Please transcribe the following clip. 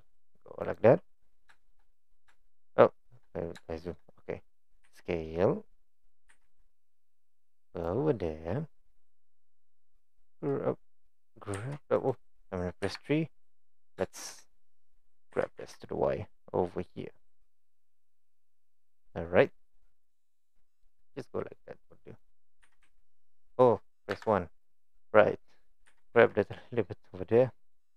Go like that. Oh, I zoom. Okay, scale. Go over there. Grab. Oh, I'm gonna press 3. Let's grab this to the Y over here. All right. Just go like that. Oh, press 1. Right. Grab that a little bit over there.